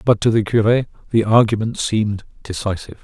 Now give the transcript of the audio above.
But to the curé the argument seemed decisive.